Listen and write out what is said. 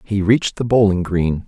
He reached the bowling green.